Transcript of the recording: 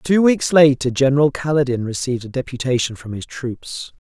2 weeks later, General Kaledin received a deputation from his troops.